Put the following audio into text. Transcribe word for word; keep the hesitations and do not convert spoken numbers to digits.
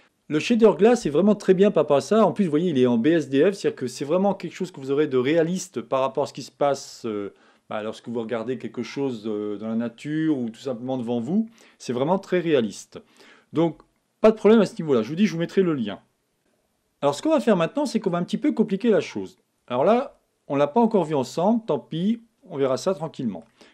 Le shader glass est vraiment très bien par rapport à ça. En plus, vous voyez, il est en B S D F, c'est-à-dire que c'est vraiment quelque chose que vous aurez de réaliste par rapport à ce qui se passe euh, bah, lorsque vous regardez quelque chose euh, dans la nature ou tout simplement devant vous. C'est vraiment très réaliste. Donc, pas de problème à ce niveau-là. Je vous dis, je vous mettrai le lien. Alors, ce qu'on va faire maintenant, c'est qu'on va un petit peu compliquer la chose. Alors là, on ne l'a pas encore vu ensemble, tant pis, on verra ça tranquillement.